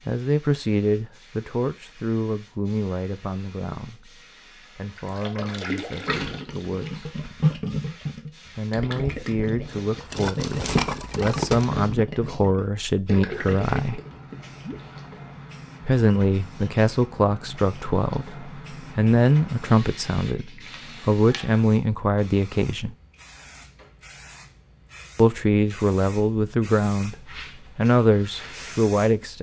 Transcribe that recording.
As they proceeded, the torch threw a gloomy light upon the ground, and far among the recesses of the woods, and Emily feared to look forward, lest some object of horror should meet her eye. Presently, the castle clock struck 12, and then a trumpet sounded, of which Emily inquired the occasion. Several trees were leveled with the ground, and others, to a wide extent,